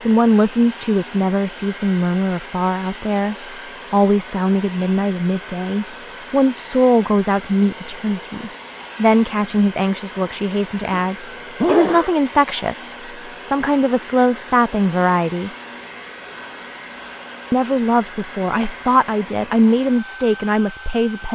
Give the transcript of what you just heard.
When one listens to its never-ceasing murmur afar out there, always sounding at midnight and midday, one's soul goes out to meet eternity. Then, catching his anxious look, she hastened to add, "It is nothing infectious, some kind of a slow sapping variety. Never loved before. I thought I did. I made a mistake, and I must pay the penalty."